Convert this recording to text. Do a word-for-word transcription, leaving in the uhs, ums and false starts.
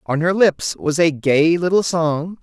On her lips was a gay little song,